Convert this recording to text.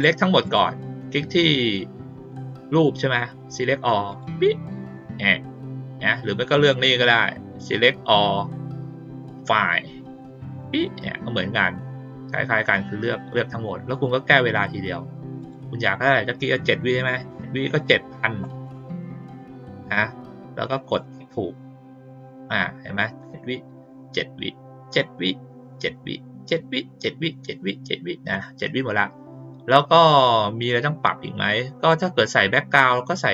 select ทั้งหมดก่อนคลิกที่รูปใช่ไหม select all ปิ๊บเนี่ยหรือไม่ก็เลือกนี่ก็ได้ select all file ปิ๊บเนี่ยก็เหมือนกันคล้ายๆกันคือเลือกทั้งหมดแล้วคุณก็แก้เวลาทีเดียวคุณอยากได้จะกี่7 วิใช่ไหมวิก็ 7,000 นะแล้วก็กดถูกเห็นไหม7 วิ 7 วิ 7 วิ 7 วิ 7 วิ 7 วิ 7 วิ 7 วินะ7 วิหมดละแล้วก็มีอะไรต้องปรับอีกไหมก็ถ้าเกิดใส่แบ็กกราวด์ก็ใส่